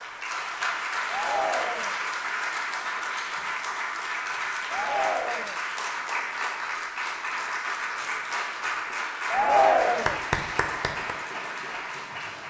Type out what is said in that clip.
(no speech)